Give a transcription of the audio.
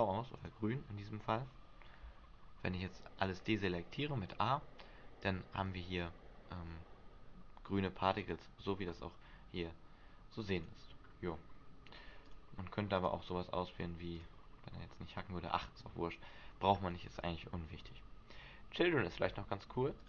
aus, oder grün in diesem Fall. Wenn ich jetzt alles deselektiere mit A, dann haben wir hier grüne Particles, so wie das auch hier zu sehen ist. Jo. Man könnte aber auch sowas auswählen wie, wenn er jetzt nicht hacken würde, ach, ist auch wurscht. Braucht man nicht, ist eigentlich unwichtig. Children ist vielleicht noch ganz cool.